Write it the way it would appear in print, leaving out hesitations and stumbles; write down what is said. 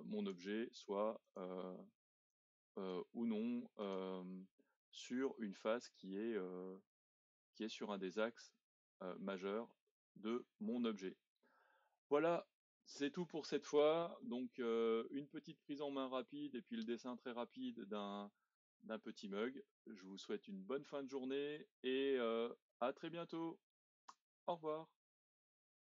mon objet soit ou non sur une face qui est sur un des axes majeurs de mon objet. Voilà, c'est tout pour cette fois. Donc une petite prise en main rapide et puis le dessin très rapide d'un petit mug. Je vous souhaite une bonne fin de journée et à très bientôt. Au revoir.